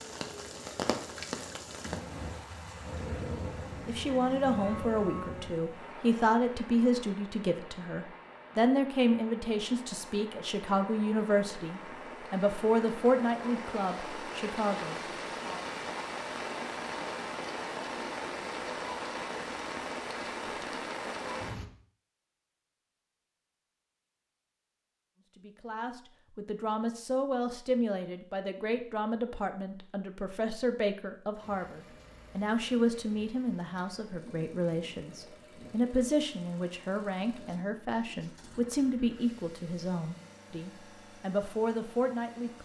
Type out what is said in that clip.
If she wanted a home for a week or two, he thought it to be his duty to give it to her. Then there came invitations to speak at Chicago University, and before the Fortnightly Club, Chicago. To be classed with the dramas so well stimulated by the great drama department under Professor Baker of Harvard. And now she was to meet him in the house of her great relations, in a position in which her rank and her fashion would seem to be equal to his own. And before the Fortnightly